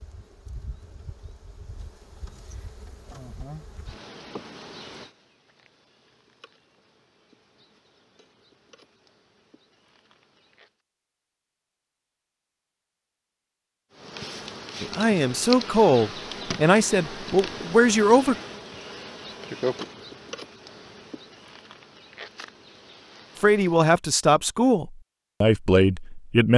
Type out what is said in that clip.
I am so cold. And I said, well, where's your overcoat? Frady will have to stop school. Knife blade. It